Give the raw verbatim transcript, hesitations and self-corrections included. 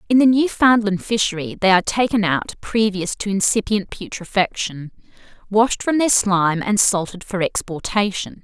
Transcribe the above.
In the Newfoundland fishery, they are taken out previous to incipient putrefaction, washed from their slime and salted for exportation.